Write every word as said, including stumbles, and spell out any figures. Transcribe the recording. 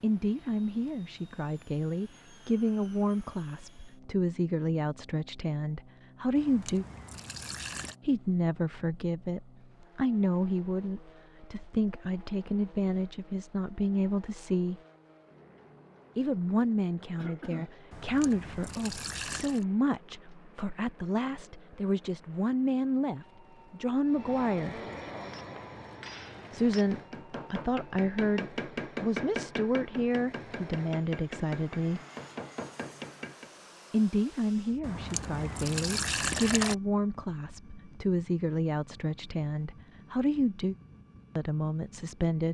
"Indeed I'm here," she cried gaily, giving a warm clasp to his eagerly outstretched hand. "How do you do?" He'd never forgive it. I know he wouldn't. To think I'd taken advantage of his not being able to see. Even one man counted there, counted for, oh, so much. For at the last, there was just one man left, John McGuire. "Susan, I thought I heard, was Miss Stewart here?" he demanded excitedly. "Indeed I'm here," she cried gaily, giving a warm clasp to his eagerly outstretched hand. "How do you do?" At a moment suspended.